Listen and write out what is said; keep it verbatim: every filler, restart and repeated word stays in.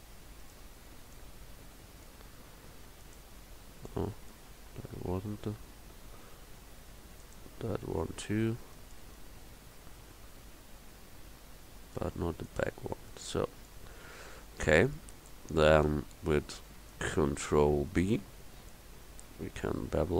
Oh, that wasn't the that one too, but not the back one. So okay, then with Control B we can bevel